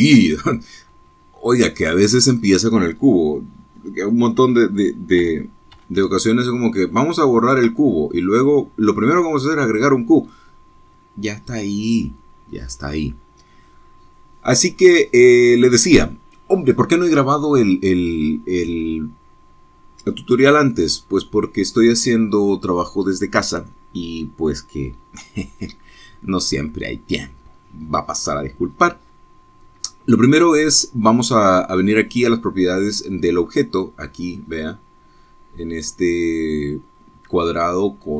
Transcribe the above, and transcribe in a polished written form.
Y, oiga, que a veces empieza con el cubo. Un montón de ocasiones como que vamos a borrar el cubo. Y luego lo primero que vamos a hacer es agregar un cubo. Ya está ahí. Así que le decía, hombre, ¿por qué no he grabado el tutorial antes? Pues porque estoy haciendo trabajo desde casa y pues que no siempre hay tiempo. Va a pasar a disculpar. Lo primero es, vamos a venir aquí a las propiedades del objeto. Aquí, vea, en este cuadrado con